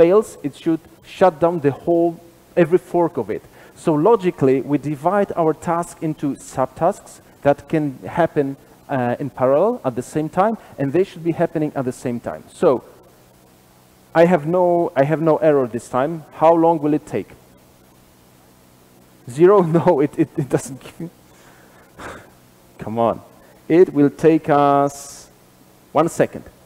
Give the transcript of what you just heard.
fails, it should shut down every fork of it. So logically, we divide our task into subtasks that can happen in parallel at the same time, and they should be happening at the same time. So I have no error this time. How long will it take? 0? No, it doesn't. Come on. It will take us 1 second.